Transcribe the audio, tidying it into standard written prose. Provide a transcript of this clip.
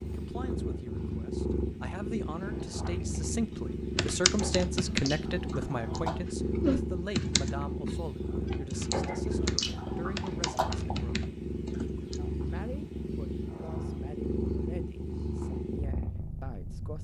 In compliance with your request, I have the honor to state succinctly the circumstances connected with my acquaintance with the late Madame Osolina, your deceased sister, during her residence in Rome. Mary was married already some years.